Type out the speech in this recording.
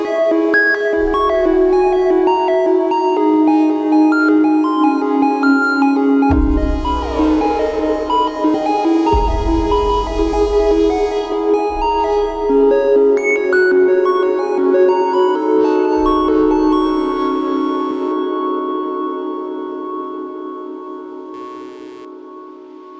(no speech)